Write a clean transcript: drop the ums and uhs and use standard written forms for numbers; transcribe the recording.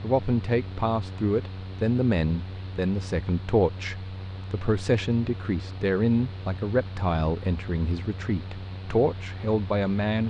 The wapentake passed through it, then the men, then the second torch. The procession decreased therein like a reptile entering his retreat. Torch held by a man